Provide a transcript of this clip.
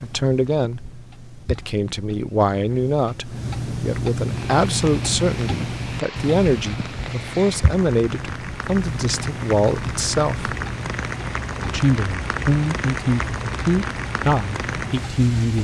I turned again. It came to me, why I knew not, yet with an absolute certainty, that the energy, the force emanated from the distant wall itself. Chamberlain, born 1852, died 1898.